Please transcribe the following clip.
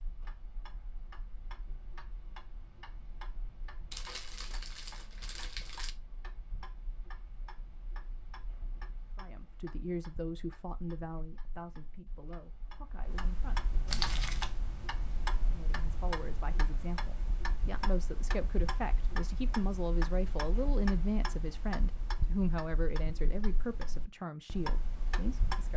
Triumph to the ears of those who fought in the valley 1,000 feet below. Hawkeye was in front, promoting his followers by his example. The utmost that the scout could effect was to keep the muzzle of his rifle a little in advance of his friend, to whom, however, it answered every purpose of a charmed shield. Please? The scout